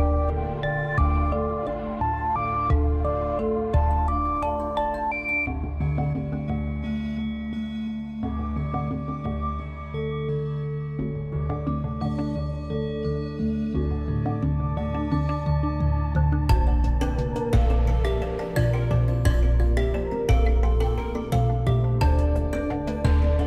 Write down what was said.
(no speech)